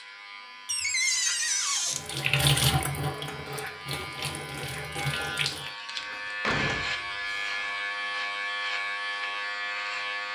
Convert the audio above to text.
(no speech)